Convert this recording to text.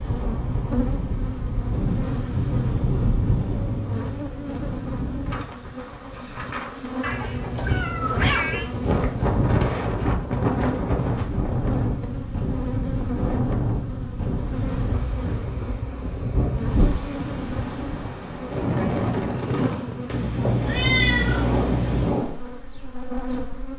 (no speech)